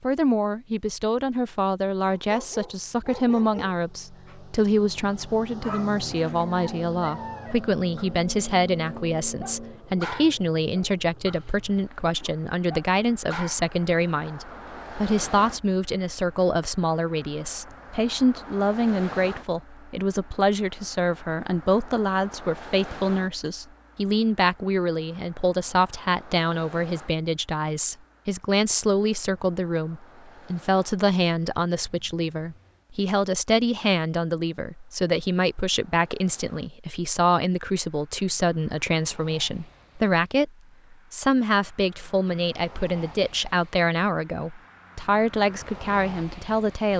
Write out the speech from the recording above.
Furthermore, he bestowed on her father largesse such as succoured him among Arabs, till he was transported to the mercy of Almighty Allah. Frequently he bent his head in acquiescence, and occasionally interjected a pertinent question under the guidance of his secondary mind. But his thoughts moved in a circle of smaller radius. Patient, loving, and grateful, it was a pleasure to serve her, and both the lads were faithful nurses. He leaned back wearily and pulled a soft hat down over his bandaged eyes. His glance slowly circled the room and fell to the hand on the switch lever. He held a steady hand on the lever so that he might push it back instantly if he saw in the crucible too sudden a transformation. The racket? Some half-baked fulminate I put in the ditch out there an hour ago. Tired legs could carry him to tell the tale